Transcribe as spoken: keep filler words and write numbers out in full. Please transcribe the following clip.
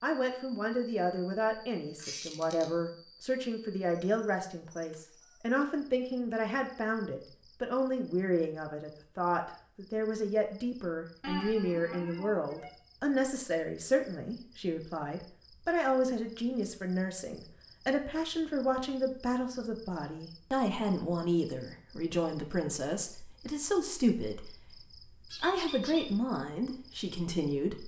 I went from one to the other without any system whatever, searching for the ideal resting place, and often thinking that I had found it, but only wearying of it at the thought that there was a yet deeper and dreamier in the world. "Unnecessary, certainly," she replied, "but I always had a genius for nursing, and a passion for watching the battles of the body." "I hadn't one either," rejoined the Princess. "It is so stupid. I have a great mind," she continued.